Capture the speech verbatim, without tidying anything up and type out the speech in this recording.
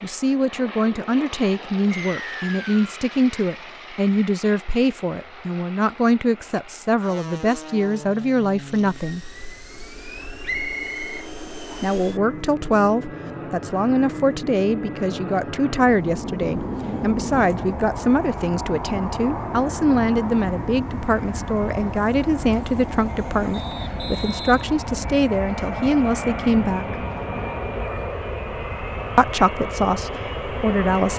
You see, what you're going to undertake means work, and it means sticking to it, and you deserve pay for it, and we're not going to accept several of the best years out of your life for nothing. Now we'll work till twelve. That's long enough for today because you got too tired yesterday. And besides, we've got some other things to attend to. Allison landed them at a big department store and guided his aunt to the trunk department, with instructions to stay there until he and Leslie came back. Hot chocolate sauce, ordered Allison.